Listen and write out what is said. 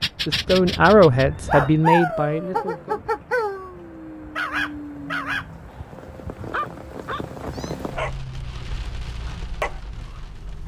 The stone arrowheads had been made by little...